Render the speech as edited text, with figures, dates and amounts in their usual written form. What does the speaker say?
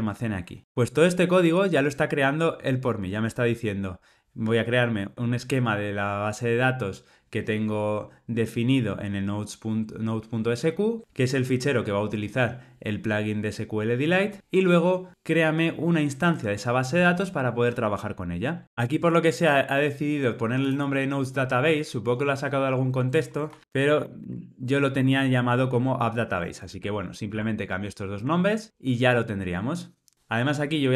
almacene aquí. Pues todo este código ya lo está creando él por mí, ya me está diciendo, voy a crearme un esquema de la base de datos que tengo definido en el nodes.sq, que es el fichero que va a utilizar el plugin de SQLDelete, y luego créame una instancia de esa base de datos para poder trabajar con ella. Aquí por lo que sea ha decidido ponerle el nombre de Nodes Database, supongo que lo ha sacado de algún contexto, pero yo lo tenía llamado como App Database, así que bueno, simplemente cambio estos dos nombres y ya lo tendríamos. Además aquí yo voy